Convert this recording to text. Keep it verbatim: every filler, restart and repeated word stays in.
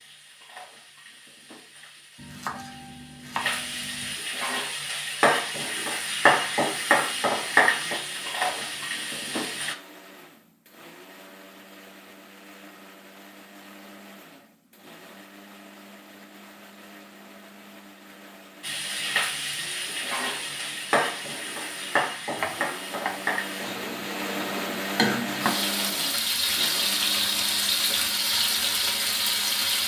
(no speech)